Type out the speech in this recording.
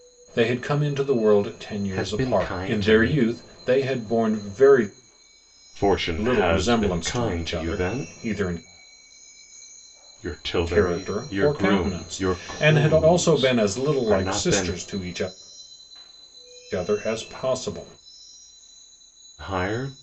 They had come into the world 10 years apart. In their youth, they had borne very little resemblance to each other, either in your character or countenance, and had also been as little like sisters to each other as possible.